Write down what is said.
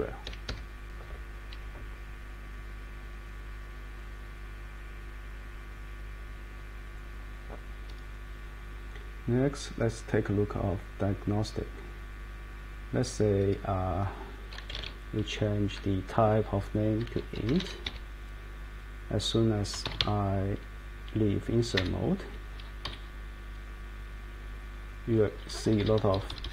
Next, let's take a look at diagnostic. Let's say we change the type of name to int. As soon as I leave insert mode, you will see a lot of